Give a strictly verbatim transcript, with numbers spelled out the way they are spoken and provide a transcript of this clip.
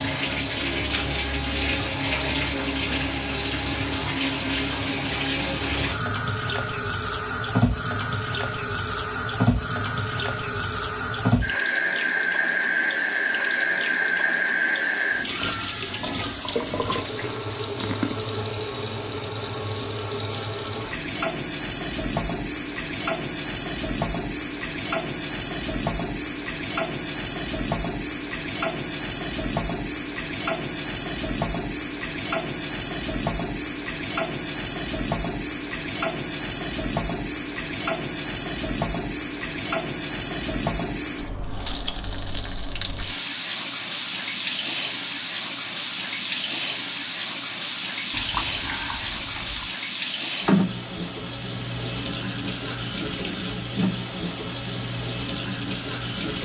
(no speech)